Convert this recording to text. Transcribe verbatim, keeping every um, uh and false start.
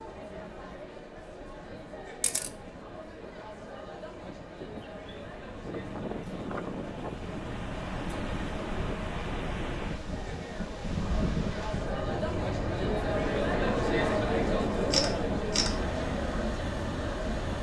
(no speech)